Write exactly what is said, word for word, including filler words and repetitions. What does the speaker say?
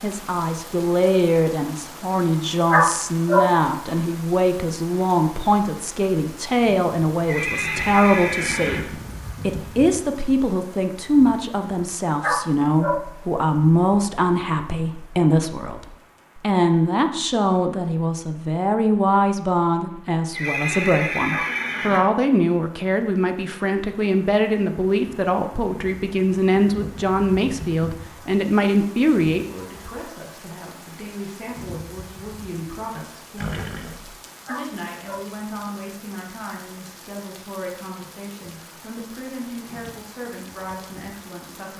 His eyes glared and his horny jaw snapped, and he waved his long, pointed, scaly tail in a way which was terrible to see. It is the people who think too much of themselves, you know, who are most unhappy in this world. And that showed that he was a very wise bard as well as a brave one. For all they knew or cared, we might be frantically embedded in the belief that all poetry begins and ends with John Masefield, and it might infuriate or depress us to have a daily sample of Wordsworthian products. Midnight, and we went on wasting our time in this desultory conversation when the prudent and careful servant brought us an excellent supper.